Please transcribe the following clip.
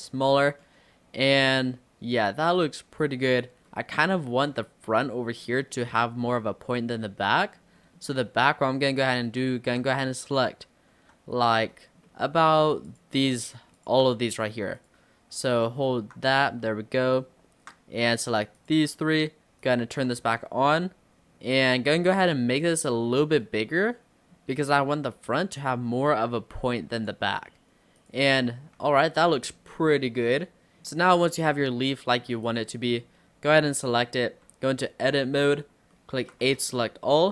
smaller. And yeah, that looks pretty good. I kind of want the front over here to have more of a point than the back. So the back, what I'm gonna go ahead and select like about these, all of these right here. So hold that, there we go, and select these three. Go ahead and turn this back on, and go ahead and make this a little bit bigger because I want the front to have more of a point than the back. And alright, that looks pretty good. So now once you have your leaf like you want it to be, go ahead and select it, go into edit mode, click 8 select all,